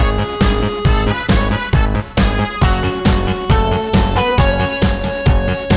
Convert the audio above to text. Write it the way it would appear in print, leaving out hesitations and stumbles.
(no speech)